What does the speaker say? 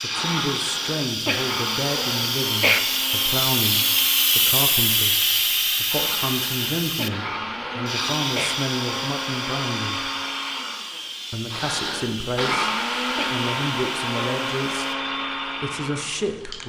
The timber's strained to hold the dead and the living, the ploughman, the carpenter, the fox-hunting gentleman, and the farmer's smelling of mutton brandy. And the cassock's in place, and the hymn books on the ledges. It is a ship